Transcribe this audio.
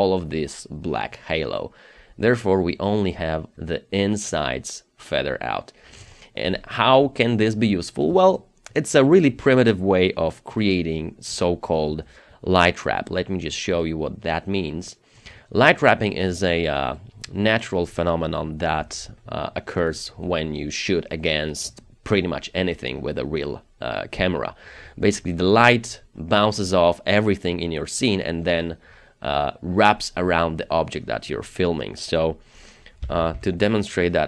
all of this black halo. Therefore, we only have the insides feather out. And how can this be useful? Well, it's a really primitive way of creating so-called light wrap. Let me just show you what that means. Light wrapping is a natural phenomenon that occurs when you shoot against pretty much anything with a real camera. Basically, the light bounces off everything in your scene and then wraps around the object that you're filming. So to demonstrate that,